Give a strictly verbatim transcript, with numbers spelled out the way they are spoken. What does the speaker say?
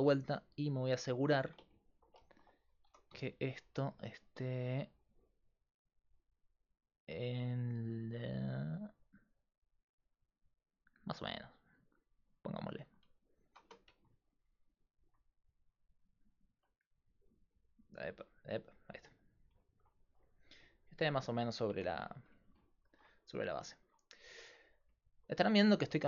vuelta y me voy a asegurar que esto esté en la... más o menos, pongámosle epa, epa, ahí está, esté más o menos sobre la sobre la base. Estarán viendo que estoy